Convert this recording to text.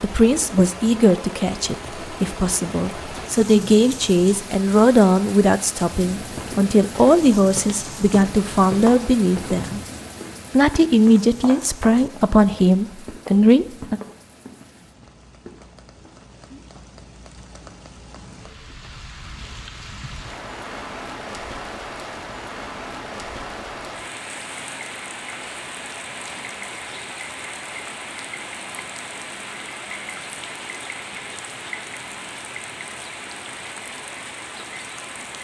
The prince was eager to catch it, if possible, so they gave chase and rode on without stopping until all the horses began to founder beneath them. Flutty immediately sprang upon him and Ring